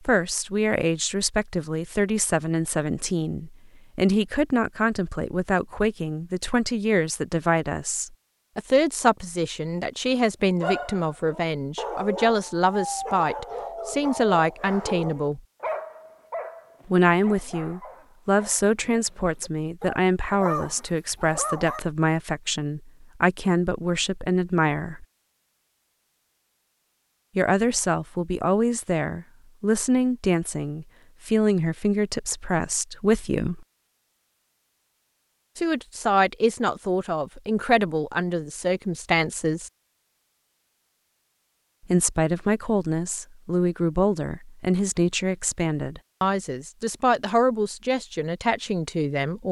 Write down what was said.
First, we are aged respectively 37 and 17, and he could not contemplate without quaking the 20 years that divide us. A third supposition that she has been the victim of revenge, of a jealous lover's spite, seems alike untenable. When I am with you, love so transports me that I am powerless to express the depth of my affection. I can but worship and admire. Your other self will be always there, listening, dancing, feeling her fingertips pressed, with you. Suicide is not thought of, incredible under the circumstances. In spite of my coldness, Louis grew bolder, and his nature expanded. Despite the horrible suggestion attaching to them,